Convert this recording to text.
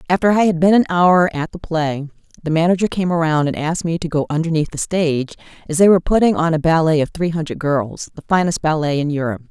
After I had been an hour at the play, the manager came around and asked me to go underneath the stage as they were putting on a ballet of 300 girls, the finest ballet in Europe.